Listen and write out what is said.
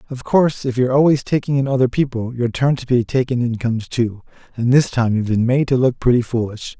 Of course, if you're always taking in other people, your turn to be taken in comes too, and this time you've been made to look pretty foolish.